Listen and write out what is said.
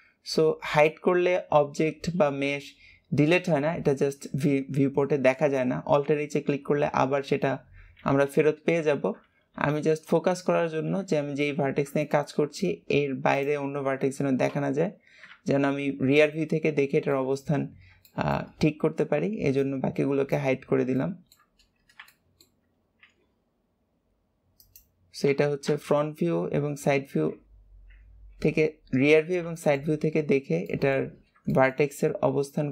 So hide করলে object বা mesh delete হয় না, এটা জাস্ট ভিউপোর্টে দেখা যায় না। অল্টার এইচে ক্লিক করলে আবার সেটা আমরা ফেরত পেয়ে যাব। আমি জাস্ট ফোকাস করার জন্য যে আমি যেই ভার্টেক্স নিয়ে কাজ করছি এর বাইরে অন্য ভার্টেক্স যেন দেখা না যায়, যেন আমি রিয়ার ভিউ থেকে দেখে এটার অবস্থান ঠিক করতে পারি, এই জন্য বাকিগুলোকে হাইড করে দিলাম। সো এটা হচ্ছে ফ্রন্ট ভিউ এবং সাইড ভিউ থেকে, রিয়ার ভিউ এবং সাইড ভিউ থেকে দেখে এটার ভার্টেক্সের অবস্থান